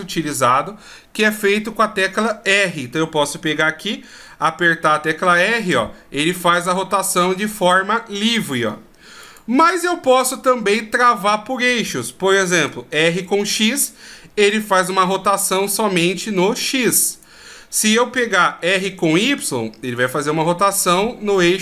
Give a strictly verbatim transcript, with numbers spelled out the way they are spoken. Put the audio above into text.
utilizado, que é feito com a tecla R. Então eu posso pegar aqui, apertar a tecla R, ó, ele faz a rotação de forma livre, ó. Mas eu posso também travar por eixos. Por exemplo, R com X, ele faz uma rotação somente no X. Se eu pegar R com Y, ele vai fazer uma rotação no eixo